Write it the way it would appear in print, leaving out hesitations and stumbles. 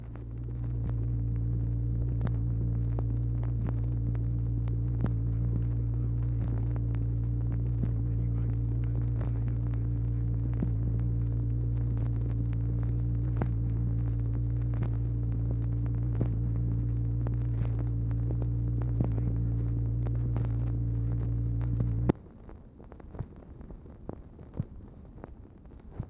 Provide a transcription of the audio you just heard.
(no speech)